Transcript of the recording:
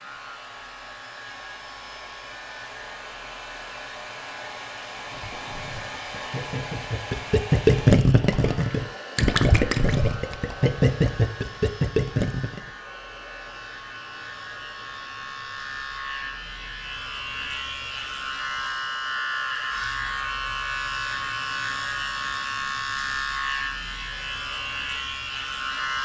(no speech)